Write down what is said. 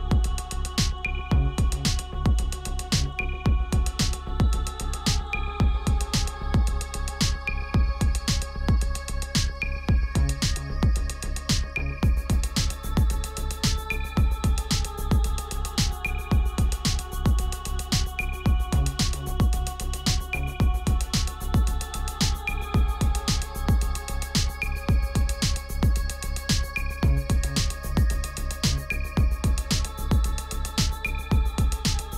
(no speech)